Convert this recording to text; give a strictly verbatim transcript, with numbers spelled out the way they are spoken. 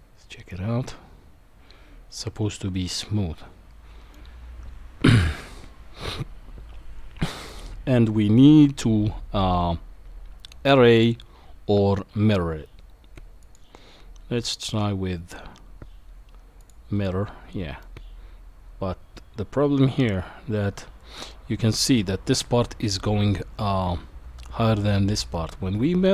Let's check it out. It's supposed to be smooth. And we need to uh, array or mirror it. Let's try with mirror, yeah. But the problem here that you can see that this part is going uh, higher than this part. When we mirror